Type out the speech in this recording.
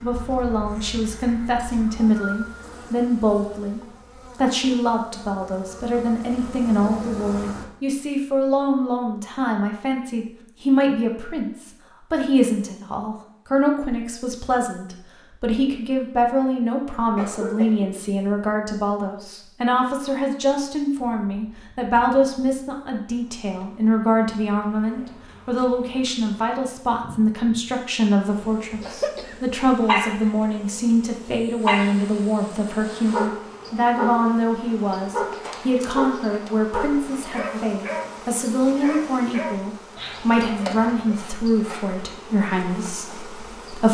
Before long she was confessing timidly, then boldly, that she loved Baldos better than anything in all the world. You see, for a long, long time I fancied he might be a prince, but he isn't at all. Colonel Quinnox was pleasant, but he could give Beverly no promise of leniency in regard to Baldos. An officer has just informed me that Baldos missed not a detail in regard to the armament or the location of vital spots in the construction of the fortress. The troubles of the morning seemed to fade away into the warmth of her humor. Vagabond though he was, he had conquered where princes had failed. A civilian or an equal might have run him through for it, Your Highness.